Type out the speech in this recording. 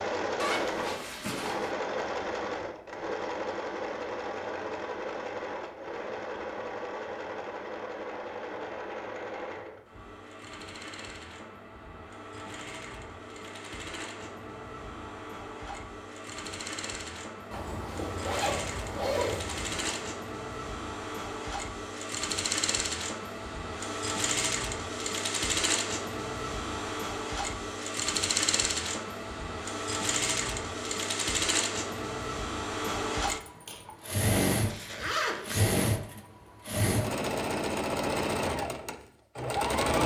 (no speech)